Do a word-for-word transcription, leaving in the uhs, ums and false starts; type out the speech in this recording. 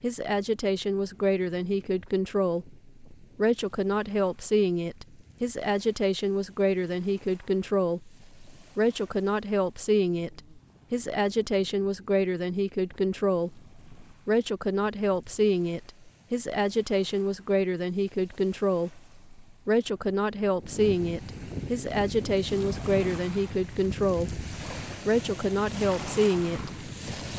His agitation was greater than he could control. Rachel could not help seeing it. His agitation was greater than he could control. Rachel could not help seeing it. His agitation was greater than he could control. Rachel could not help seeing it. His agitation was greater than he could control. Rachel could not help seeing it. His agitation was greater than he could control. Rachel could not help seeing it.